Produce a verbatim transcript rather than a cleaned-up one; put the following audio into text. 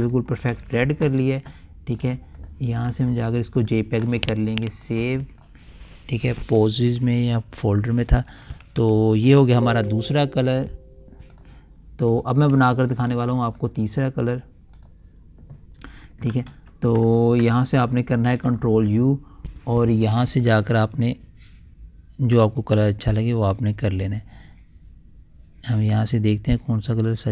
बिल्कुल perfect red कर लिया है, ठीक है। यहाँ से हम जाकर इसको जेपीईजी में कर लेंगे सेव, ठीक है, पोजेस में या फोल्डर में था। तो ये हो गया हमारा दूसरा कलर। तो अब मैं बनाकर दिखाने वाला हूँ आपको तीसरा कलर, ठीक है। तो यहाँ से आपने करना है कंट्रोल यू और यहाँ से जाकर आपने जो आपको कलर अच्छा लगे वो आपने कर लेना है। हम यहाँ से देखते हैं कौन सा कलर